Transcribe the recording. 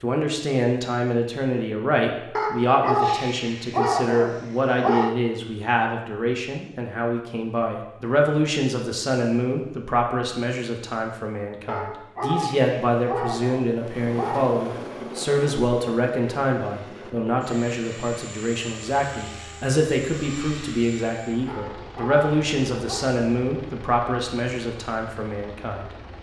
To understand time and eternity aright, we ought with attention to consider what idea it is we have of duration and how we came by it. The revolutions of the sun and moon, the properest measures of time for mankind. These yet, by their presumed and apparent equality, serve as well to reckon time by, though not to measure the parts of duration exactly, as if they could be proved to be exactly equal. The revolutions of the sun and moon, the properest measures of time for mankind.